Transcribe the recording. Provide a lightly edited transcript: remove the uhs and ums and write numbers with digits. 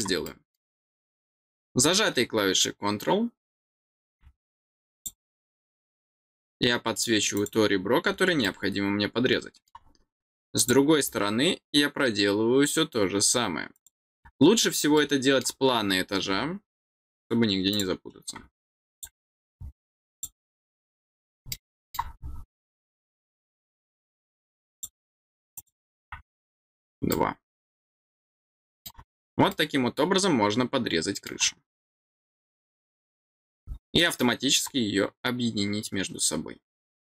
сделаем. Зажатой клавишей Ctrl я подсвечиваю то ребро, которое необходимо мне подрезать. С другой стороны я проделываю все то же самое. Лучше всего это делать с плана этажа, чтобы нигде не запутаться. Два. Вот таким вот образом можно подрезать крышу. И автоматически ее объединить между собой.